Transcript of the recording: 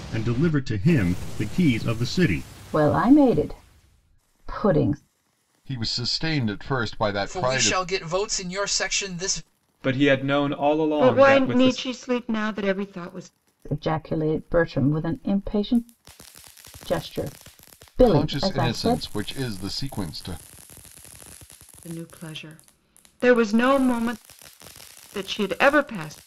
and delivered to him the keys of the city. Well, I made it. Puddings. He was sustained at first by that pride. For we shall get votes in your section this... But he had known all along. But why need she sleep now that every thought was... ejaculated Bertram with an impatient gesture. Billy, conscious innocence, which is the sequence to... the new pleasure. There was no moment that she had ever passed